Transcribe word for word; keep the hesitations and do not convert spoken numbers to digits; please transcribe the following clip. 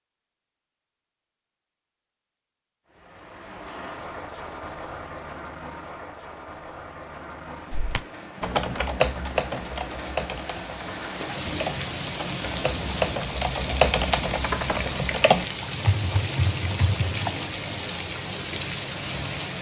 (no speech)